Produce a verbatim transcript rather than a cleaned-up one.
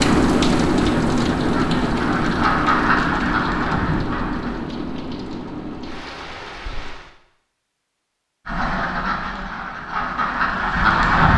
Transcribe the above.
(no speech)